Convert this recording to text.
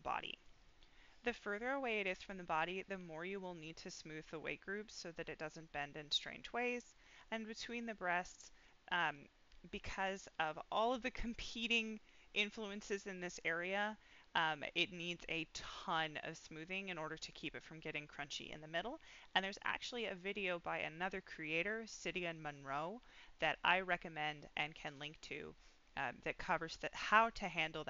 body. The further away it is from the body, the more you will need to smooth the weight groups so that it doesn't bend in strange ways. And between the breasts, because of all of the competing influences in this area, it needs a ton of smoothing in order to keep it from getting crunchy in the middle. And there's actually a video by another creator, Sidian Monroe, that I recommend and can link to that covers how to handle that